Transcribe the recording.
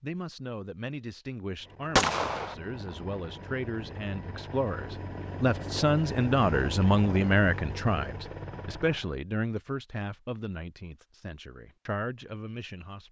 They must know that many distinguished army officers, as well as traders and explorers, left sons and daughters among the American tribes, especially during the first half of the 19th century, in charge of a mission hospital.